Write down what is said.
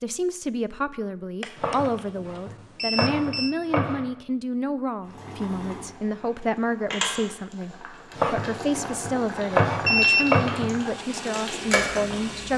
There seems to be a popular belief all over the world that a man with $1 million of money can do no wrong. A few moments, in the hope that Margaret would say something. But her face was still averted, and the trembling hand which Mr. Austin was holding